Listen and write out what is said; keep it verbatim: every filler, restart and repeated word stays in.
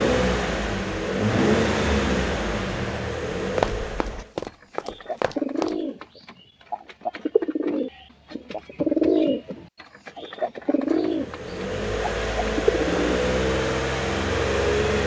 (no speech)